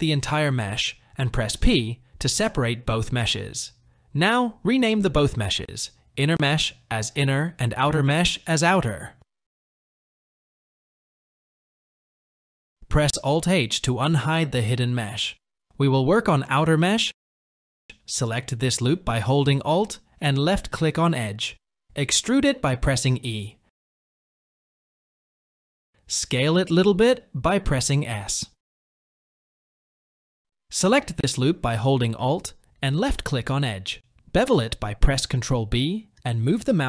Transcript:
the entire mesh and press P to separate both meshes. Now rename the both meshes, inner mesh as inner and outer mesh as outer. Press Alt-H to unhide the hidden mesh. We will work on outer mesh. Select this loop by holding Alt and left-click on edge. Extrude it by pressing E. Scale it a little bit by pressing S. Select this loop by holding Alt and left-click on edge. Bevel it by press Ctrl B and move the mouse